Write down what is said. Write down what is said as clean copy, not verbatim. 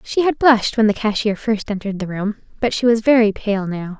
She had blushed when the cashier first entered the room, but she was very pale now.